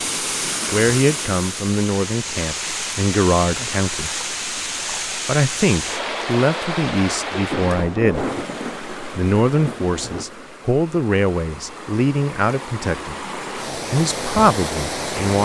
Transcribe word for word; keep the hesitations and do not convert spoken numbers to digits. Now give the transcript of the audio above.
where he had come from the northern camp in Garrard County. But I think he left to the east before I did. The northern forces hold the railways leading out of Kentucky, and he's probably in Washington.